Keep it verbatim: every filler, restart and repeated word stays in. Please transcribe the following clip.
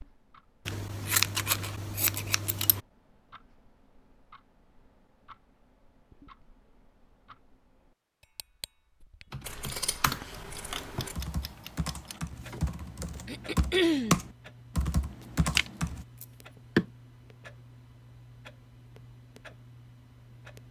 (no speech)